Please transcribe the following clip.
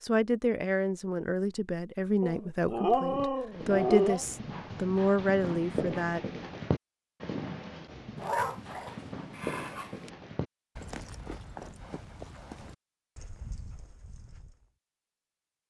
So I did their errands and went early to bed every night without complaint, though I did this the more readily for that